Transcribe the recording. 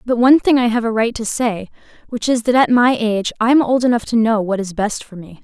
But one thing I have a right to say, which is that at my age, I'm old enough to know what is best for me.